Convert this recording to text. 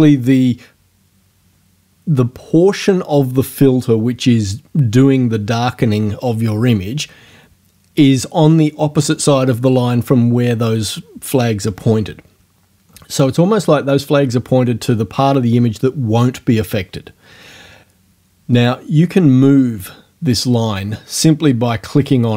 The portion of the filter which is doing the darkening of your image is on the opposite side of the line from where those flags are pointed. So it's almost like those flags are pointed to the part of the image that won't be affected. Now, you can move this line simply by clicking on